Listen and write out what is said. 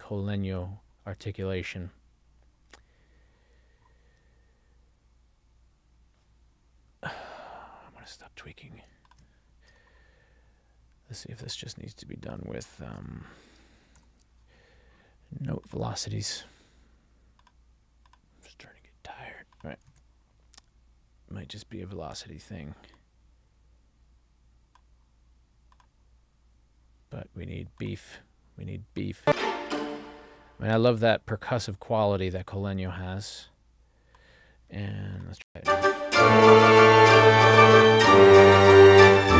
collennial articulation. I'm going to stop tweaking. Let's see if this just needs to be done with note velocities. I'm starting to get tired. All right. Might just be a velocity thing. But we need beef. We need beef. I mean, I love that percussive quality that Collegno has. And let's try it.